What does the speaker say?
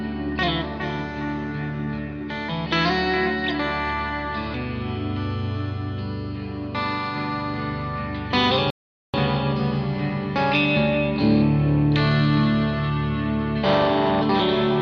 (no speech)